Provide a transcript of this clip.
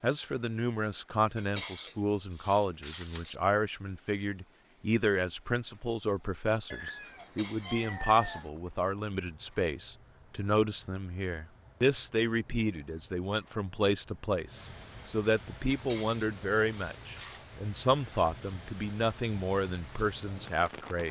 As for the numerous continental schools and colleges in which Irishmen figured either as principals or professors, it would be impossible with our limited space to notice them here. This they repeated as they went from place to place, so that the people wondered very much, and some thought them to be nothing more than persons half crazed.